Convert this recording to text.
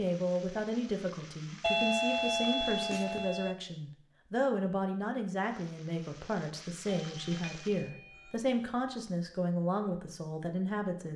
able, without any difficulty, to conceive the same person at the resurrection, though in a body not exactly in make or parts the same as she had here, the same consciousness going along with the soul that inhabits it.